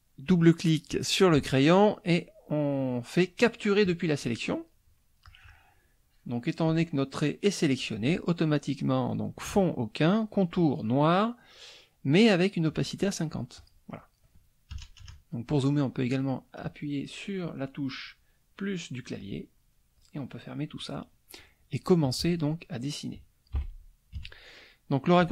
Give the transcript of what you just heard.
double-clic sur le crayon et on fait capturer depuis la sélection. Donc étant donné que notre trait est sélectionné, automatiquement donc fond aucun, contour noir, mais avec une opacité à 50. Voilà. Donc pour zoomer, on peut également appuyer sur la touche plus du clavier, et on peut fermer tout ça, et commencer donc à dessiner. Donc le raccourci